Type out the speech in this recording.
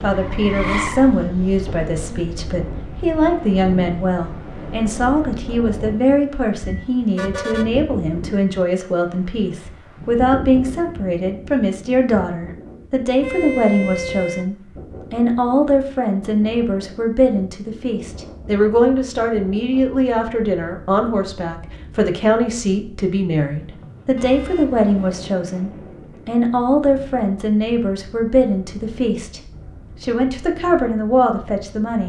Father Peter was somewhat amused by this speech, but he liked the young man well, and saw that he was the very person he needed to enable him to enjoy his wealth in peace, without being separated from his dear daughter. The day for the wedding was chosen, and all their friends and neighbors were bidden to the feast. They were going to start immediately after dinner on horseback for the county seat to be married. The day for the wedding was chosen, and all their friends and neighbors were bidden to the feast. She went to the cupboard in the wall to fetch the money.